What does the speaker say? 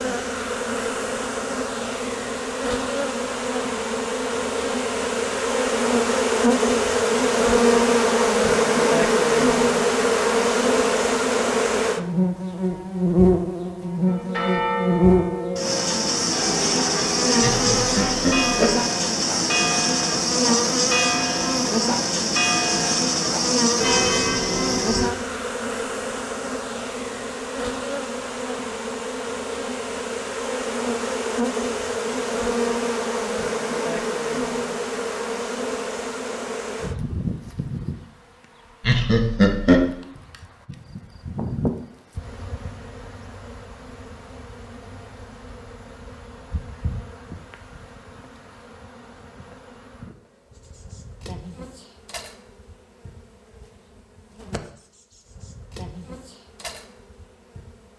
(no speech)